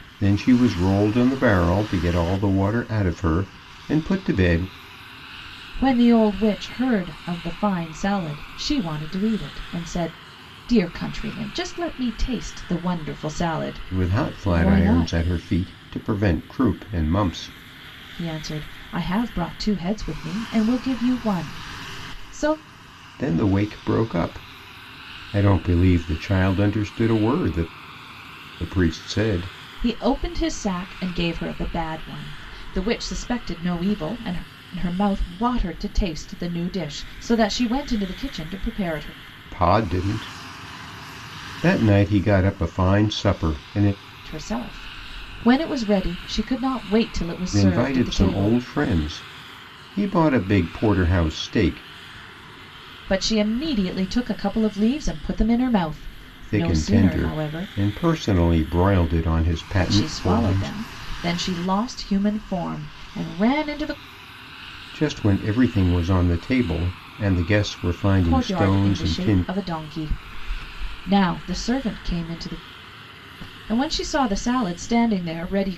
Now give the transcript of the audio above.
Then she was rolled on the barrel to get all the water out of her, and put to bed. When the old witch heard of the fine salad, she wanted to eat it, and said, "Dear countryman, just let me taste the wonderful salad." With hot flat irons at her feet to prevent croup and mumps. He answered, "I have brought 2 heads with me, and will give you 1. So then the wake broke up. I don't believe the child understood a word that the priest said. He opened his sack and gave her the bad one. The witch suspected no evil, and her mouth watered to taste the new dish, so that she went into the kitchen to prepare it. Pod didn't. That night he got up a fine supper, and it herself. When it was ready, she could not wait till it was served. Invited some old friends. He bought a big porterhouse steak. But she immediately took a couple of leaves and put them in her mouth. Thick and tender, however, and personally broiled it on his patent form. She swallowed them. Then she lost human form and ran into the... Just when everything was on the table and the guests were finding stones and tin of a donkey. Now the servant came into the... And when she saw the salad standing there ready